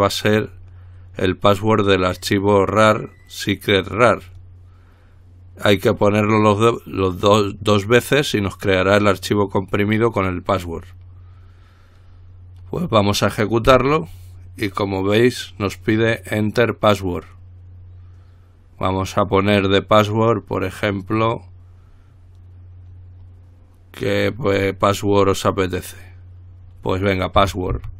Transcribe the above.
va a ser el password del archivo rar, secret rar. Hay que ponerlo dos veces y nos creará el archivo comprimido con el password. Pues vamos a ejecutarlo y como veis nos pide enter password. Vamos a poner de password, por ejemplo, ¿qué password os apetece? Pues venga, password.